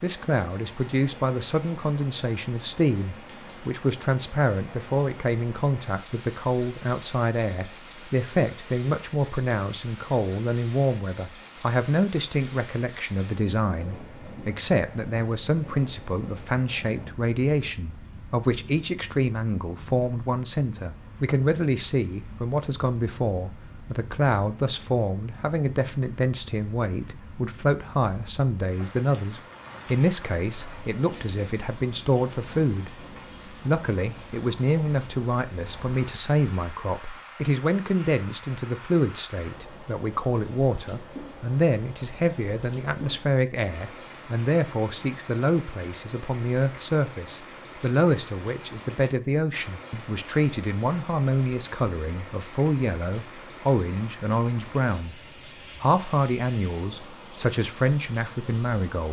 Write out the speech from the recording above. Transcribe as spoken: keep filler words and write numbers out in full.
This cloud is produced by the sudden condensation of steam, which was transparent before it came in contact with the cold outside air, the effect being much more pronounced in cold than in warm weather. I have no distinct recollection of the design, except that there was some principle of fan-shaped radiation, of which each extreme angle formed one centre. We can readily see, from what has gone before, that a cloud thus formed, having a definite density and weight, would float higher some days than others. In this case it looked as if it had been stored for food. Luckily it was near enough to ripeness for me to save my crop. It is when condensed into the fluid state that we call it water, and then it is heavier than the atmospheric air, and therefore seeks the low places upon the earth's surface, the lowest of which is the bed of the ocean. It was treated in one harmonious colouring of full yellow, orange and orange brown. Half-hardy annuals, such as French and African marigold,